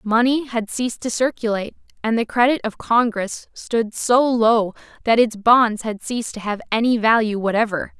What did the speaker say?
Money had ceased to circulate, and the credit of Congress stood so low that its bonds had ceased to have any value whatever.